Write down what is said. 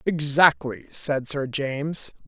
"Exactly," said Sir James.